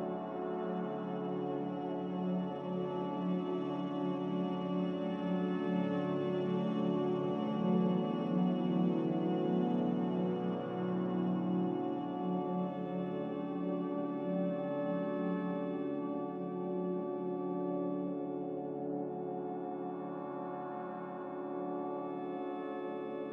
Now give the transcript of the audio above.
(no speech)